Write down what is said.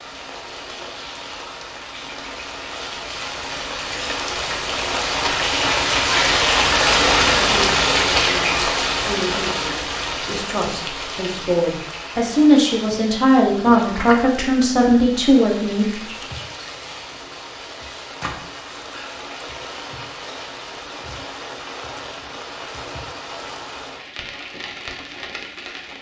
Distrust henceforward. As soon as she was entirely gone, Parker turned suddenly toward me.